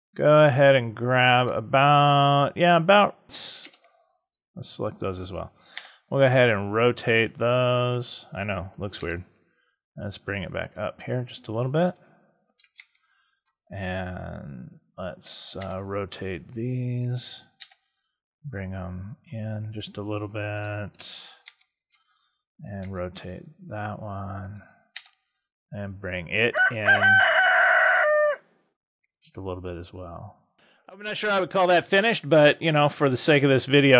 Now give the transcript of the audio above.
go ahead and grab about, let's select those as well. We'll go ahead and rotate those. I know, looks weird. Let's bring it back up here just a little bit. And let's rotate these. Bring them in just a little bit. And rotate that one. And bring it in just a little bit as well. I'm not sure I would call that finished, but you know, for the sake of this video,